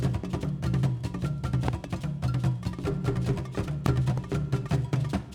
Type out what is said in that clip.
(no speech)